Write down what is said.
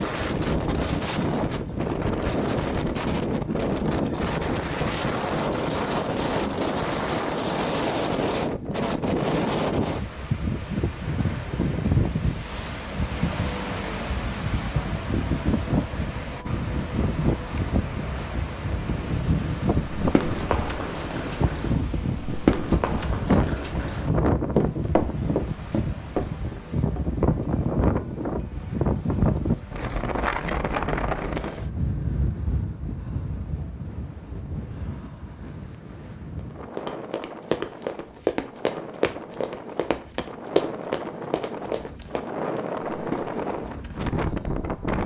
(no speech)